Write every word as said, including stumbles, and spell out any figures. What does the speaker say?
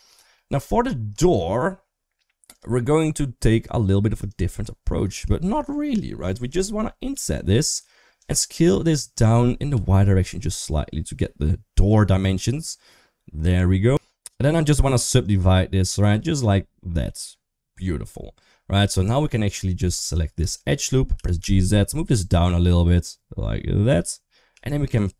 Now for the door, we're going to take a little bit of a different approach, but not really, right? We just want to inset this and scale this down in the Y direction just slightly to get the door dimensions. There we go. And then I just want to subdivide this, right? Just like that. Beautiful, right? So now we can actually just select this edge loop, press G Z, move this down a little bit like that. And then we can